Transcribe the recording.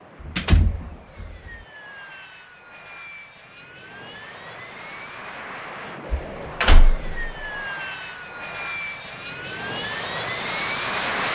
(no speech)